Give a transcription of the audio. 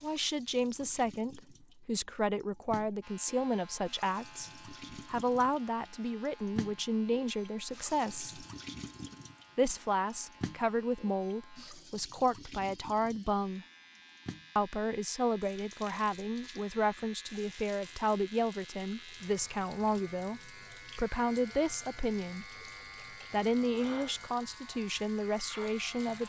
Why should James II, whose credit required the concealment of such acts, have allowed that to be written which endangered their success? This flask, covered with mould, was corked by a tarred bung. Cowper is celebrated for having, with reference to the affair of Talbot Yelverton, Viscount Longueville, propounded this opinion: that in the English constitution the restoration of the